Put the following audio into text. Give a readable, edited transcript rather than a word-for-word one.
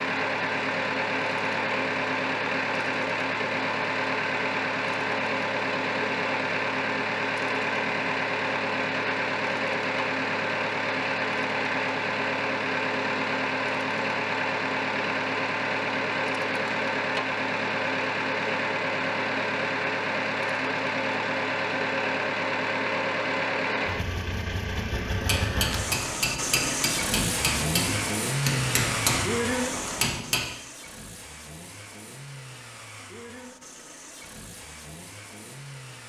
(no speech)